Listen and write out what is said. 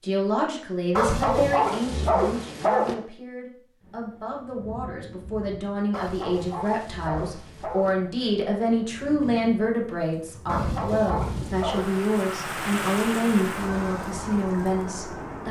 Geologically, this is a very ancient region having appeared above the waters before the dawning of the age of reptiles, or indeed of any true land vertebrates off below. That shall be yours, and owned by Newfoundland Casino in Venice.